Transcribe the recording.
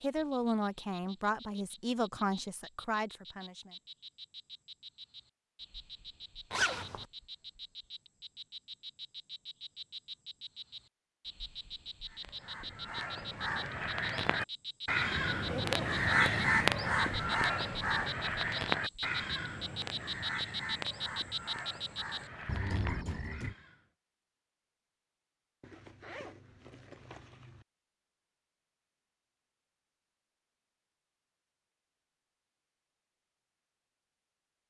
Hither Lolonois came, brought by his evil conscience that cried for punishment.